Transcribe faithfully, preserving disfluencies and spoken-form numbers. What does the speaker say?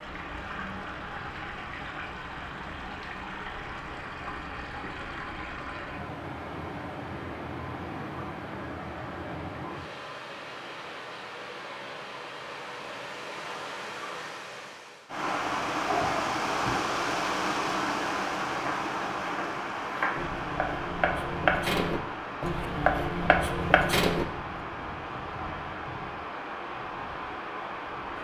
(no speech)